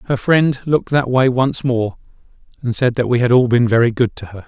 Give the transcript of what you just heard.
Her friend looked that way once more and said that we had all been very good to her.